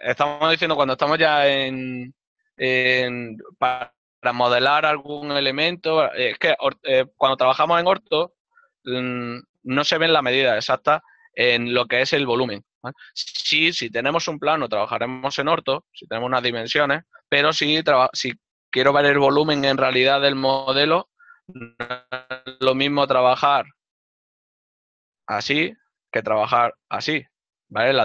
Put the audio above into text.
estamos diciendo cuando estamos ya para modelar algún elemento, es que cuando trabajamos en orto no se ven la medida exacta en lo que es el volumen, ¿vale? Sí, si tenemos un plano trabajaremos en orto, si tenemos unas dimensiones, pero si quiero ver el volumen en realidad del modelo, no es lo mismo trabajar así que trabajar así, ¿vale?